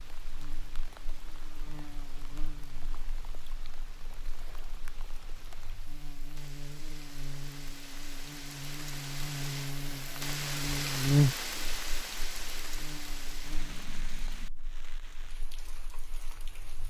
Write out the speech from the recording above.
(no speech)